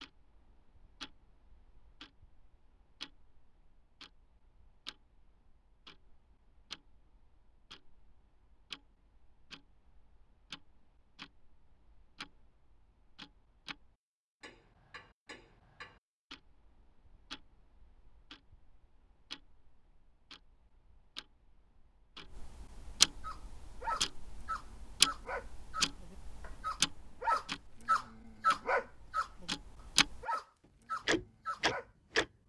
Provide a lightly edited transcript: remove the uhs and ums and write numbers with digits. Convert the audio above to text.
(no speech)